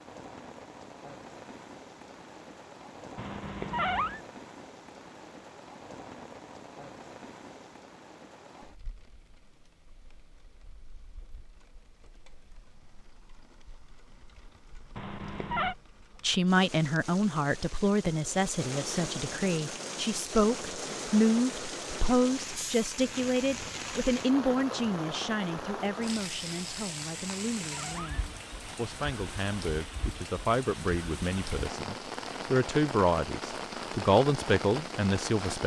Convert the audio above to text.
She might in her own heart deplore the necessity of such a decree. She spoke, moved, posed, gesticulated, with an inborn genius shining through every motion and tone like an illuminating lamp. For Spangled Hamburg, which is a favourite breed with many persons, there are two varieties, the golden speckled and the silver speckled.